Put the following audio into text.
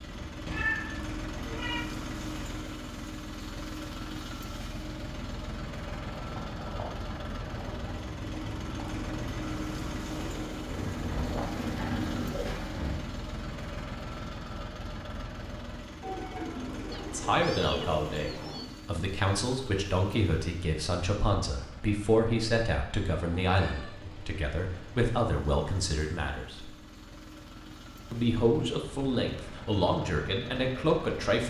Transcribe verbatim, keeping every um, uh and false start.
Higher than alcalde, of the counsels which Don Quixote gave Sancho Panza before he set out to govern the island, together with other well-considered matters. The hose of full length, a long jerkin, and a cloak a trifle